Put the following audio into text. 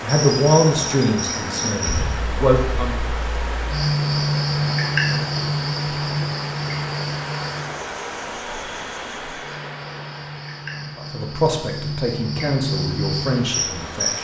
I had the wildest dreams concerning it. Woke up. For the prospect of taking counsel with your friendship and affection.